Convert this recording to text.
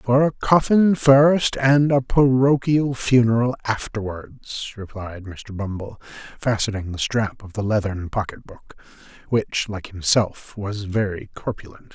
"For a coffin first, and a parochial funeral afterwards," replied Mr. Bumble, fastening the strap of the leathern pocket-book, which, like himself, was very corpulent.